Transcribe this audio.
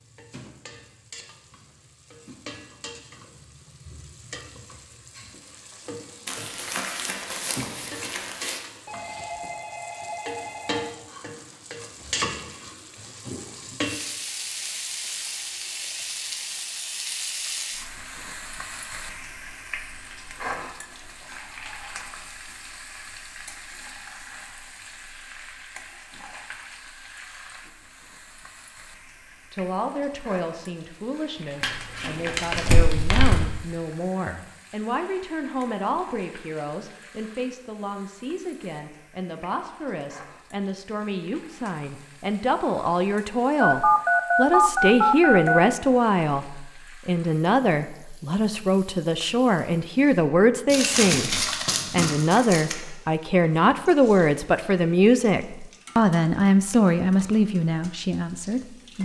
Till all their toil seemed foolishness, and they thought of their renown no more. And why return home at all, brave heroes, and face the long seas again, and the Bosphorus, and the stormy Euxine, and double all your toil? Let us stay here and rest a while. And another, let us row to the shore and hear the words they sing. And another, I care not for the words, but for the music. Ah, then, I am sorry I must leave you now, she answered.